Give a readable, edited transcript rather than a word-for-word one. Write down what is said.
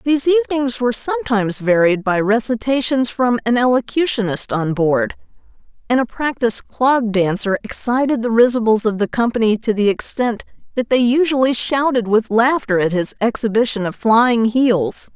These evenings were sometimes varied by recitations from an elocutionist on board, and a practiced clog dancer excited the risibles of the company to the extent that they usually shouted with laughter at his exhibition of flying heels.